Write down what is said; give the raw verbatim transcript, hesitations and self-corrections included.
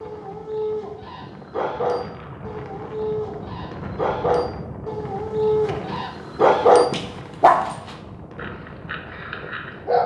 (no speech)